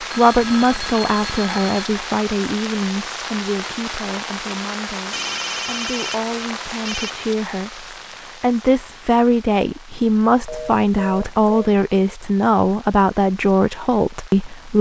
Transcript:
Robert must go after her every Friday evening, and we'll keep her until Monday, and do all we can to cheer her. And this very day he must find out all there is to know about that George Holt.